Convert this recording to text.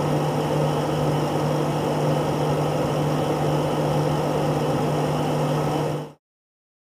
(no speech)